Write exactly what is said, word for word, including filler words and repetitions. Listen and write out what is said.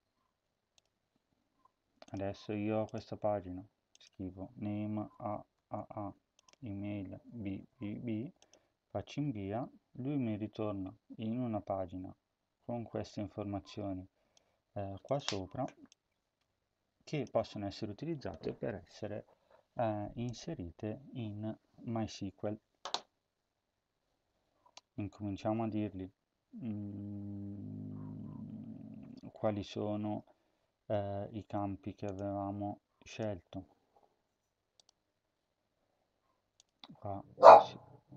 Adesso io ho questa pagina, scrivo name a a a, email b b b, faccio invia, lui mi ritorna in una pagina con queste informazioni eh, qua sopra, che possono essere utilizzate per essere eh, inserite in MySQL. Incominciamo a dirgli mm, quali sono eh, i campi che avevamo scelto. Qua